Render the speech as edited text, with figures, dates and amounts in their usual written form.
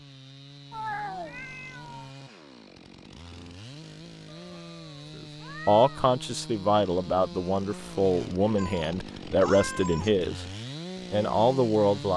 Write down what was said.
all consciously vital about the wonderful woman hand that rested in his, and all the world's